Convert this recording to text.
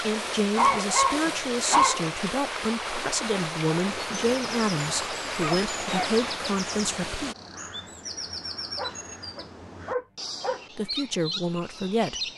Aunt Jane is a spiritual assistant to that unprecedented woman, Jane Addams, who went to the Hague Conference for Peace. The future will not forget.